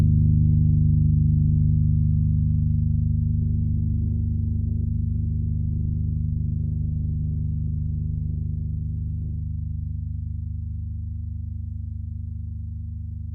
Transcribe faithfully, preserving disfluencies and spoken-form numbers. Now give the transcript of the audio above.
(no speech)